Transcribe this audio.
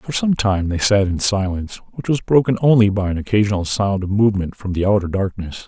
For some time they sat in silence, which was broken only by an occasional sound of movement from the outer darkness.